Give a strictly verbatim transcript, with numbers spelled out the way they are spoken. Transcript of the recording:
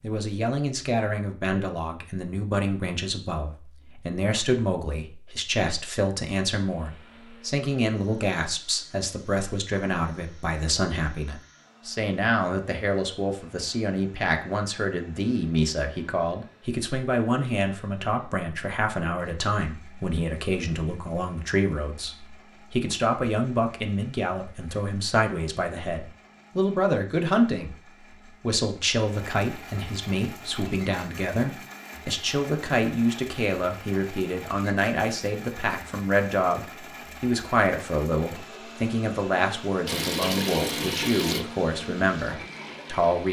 There was a yelling and scattering of Bandalog in the new budding branches above, and there stood Mowgli, his chest filled to answer more, sinking in little gasps as the breath was driven out of it by this unhappiness. Say now that the hairless wolf of the Seeonee pack once herded thee, Misa, he called. He could swing by one hand from a top branch for half an hour at a time, when he had occasion to look along the tree roads. He could stop a young buck in mid-gallop and throw him sideways by the head. "Little brother, good hunting!" whistled Chill the Kite and his mate, swooping down together. As Chill the Kite used Akela, he repeated, "On the night I saved the pack from Red Dog." He was quiet for a little, thinking of the last words of the lone wolf, which you, of course, remember. Tall